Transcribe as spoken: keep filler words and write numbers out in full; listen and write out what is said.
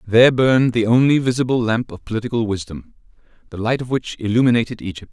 There burned the only visible lamp of political wisdom, the light of which illuminated Egypt.